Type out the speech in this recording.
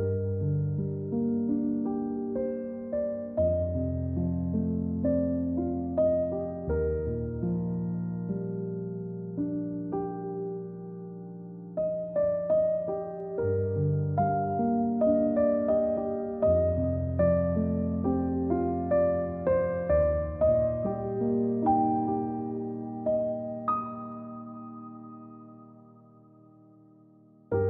(no speech)